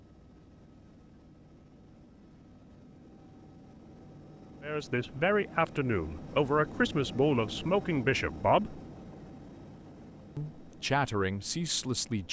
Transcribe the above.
There's this very afternoon, over a Christmas bowl of smoking bishop, Bob. Chattering ceaselessly